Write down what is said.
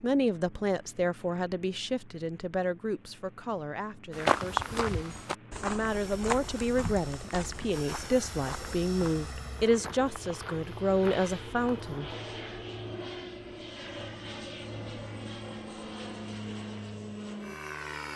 Many of the plants therefore had to be shifted into better groups for color after their first blooming, a matter the more to be regretted as peonies dislike being moved. It is just as good grown as a fountain.